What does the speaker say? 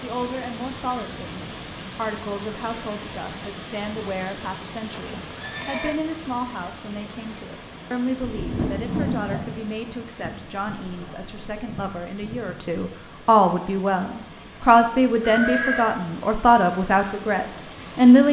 The older and more solid things, articles of household stuff that stand the wear of half a century, had been in the small house when they came to it. Firmly believed that if her daughter could be made to accept John Eames as her second lover in a year or two, all would be well. Crosbie would then be forgotten or thought of without regret, and Lily